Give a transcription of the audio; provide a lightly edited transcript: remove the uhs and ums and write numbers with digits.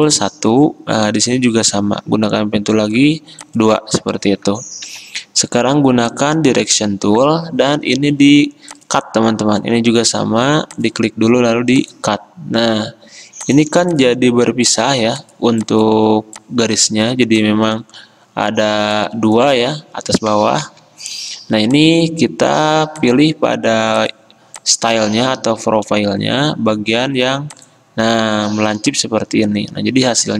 1. Nah, di sini juga sama, gunakan pen tool lagi 2 seperti itu. Sekarang gunakan direction tool dan ini di cut teman-teman. Ini juga sama, diklik dulu lalu di cut. Nah, ini kan jadi berpisah ya untuk garisnya. Jadi memang ada 2 ya, atas bawah. Nah, ini kita pilih pada stylenya atau profilnya bagian yang melancip seperti ini. Nah, jadi hasilnya